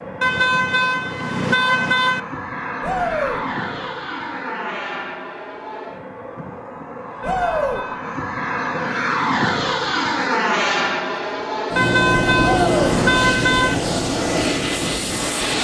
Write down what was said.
(no speech)